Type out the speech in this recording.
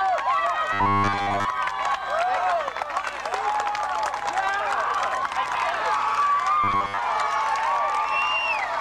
(no speech)